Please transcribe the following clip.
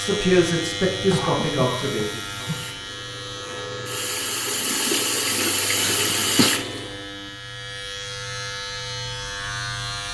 So here's spectroscopic observation.